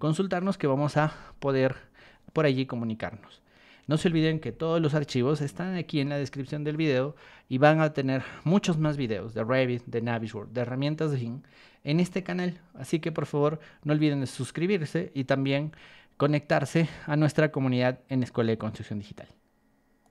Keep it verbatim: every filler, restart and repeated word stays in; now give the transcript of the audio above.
consultarnos que vamos a poder por allí comunicarnos. No se olviden que todos los archivos están aquí en la descripción del video y van a tener muchos más videos de Revit, de Navisworks, de herramientas de B I M en este canal. Así que por favor no olviden de suscribirse y también conectarse a nuestra comunidad en Escuela de Construcción Digital.